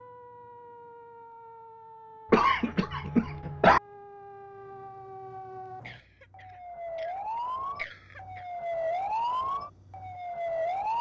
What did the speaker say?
(no speech)